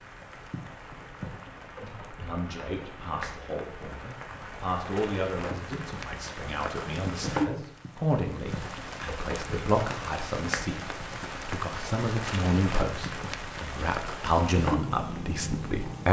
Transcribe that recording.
The undraped, past the hall porter, past all the other residents who might spring out at me on the stairs. Accordingly, I placed the block of ice on the seat, took off some of its Morning Post, and wrapped Algernon up decently.